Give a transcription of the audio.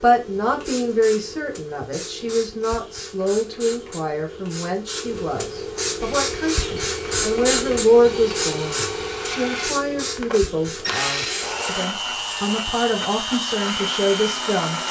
But not being very certain of it, she was not slow to inquire from whence she was, of what country, and where her lord was born. She inquires who they both are. On the part of all concerned to show this film